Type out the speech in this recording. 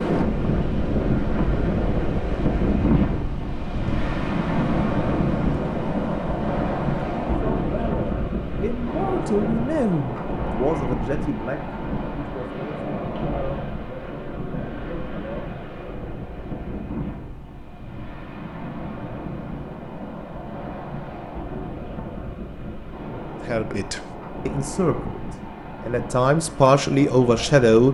Walls of a jetty black, help it encircled and at times partially overshadowed